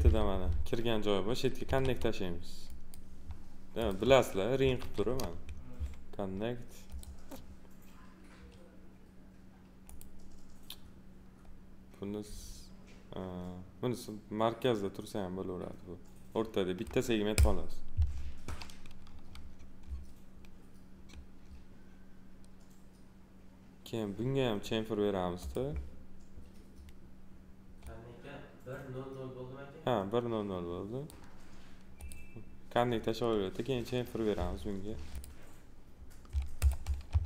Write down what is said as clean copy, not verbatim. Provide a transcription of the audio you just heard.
chetida mana kirgan joyi bor. Chetga connect tashlaymiz. Demak, bilasizlar, ring qilib turib mana. Connect. Bunisi markazda tursa ham bo'laveradi bu. O'rtada bitta segment xolos. Keyin bunga ham chamfer beramiz-da. Qanday 1.0.0 bo'ldimi aka? Ha, 1.0.0 bo'ldi. Qanday tashlaveradi, keyin chamfer beramiz bunga.